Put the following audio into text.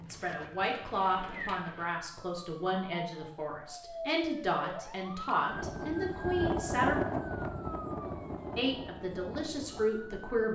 Spread a white cloth upon the grass close to one edge of the forest, and Dot and Tot and the Queen sat around, ate of the delicious fruit the queer